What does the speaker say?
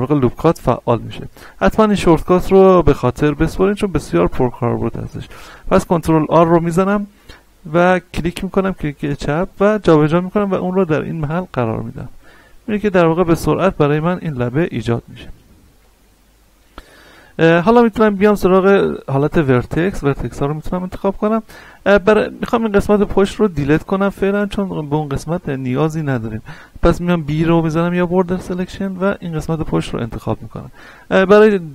لوپکات فعال میشه. حتما این شورتکات رو به خاطر بسپارین چون بسیار پرکاربرد هستش. پس کنترل آر رو میزنم و کلیک میکنم، کلیک چپ و جابجا میکنم و اون رو در این محل قرار میدم. میبینید که در واقع به سرعت برای من این لبه ایجاد میشه. حالا میتونم بیام سراغ حالت ورتکس ها رو میتونم انتخاب کنم. میخوام این قسمت پشت رو دیلیت کنم فعلا چون به اون قسمت نیازی نداریم. پس میام بی رو میزنم یا بوردر سلکشن و این قسمت پشت رو انتخاب میکنم. برای